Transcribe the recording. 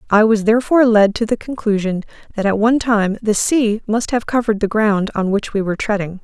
I was therefore led to the conclusion that at one time the sea must have covered the ground on which we were treading.